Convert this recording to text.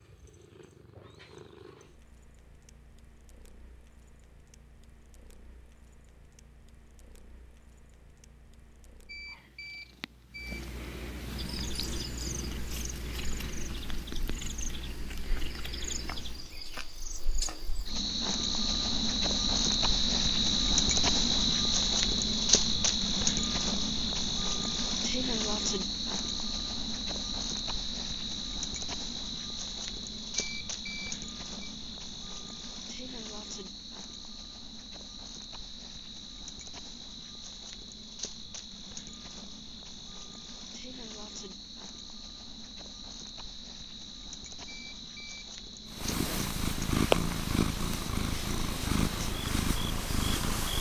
(no speech)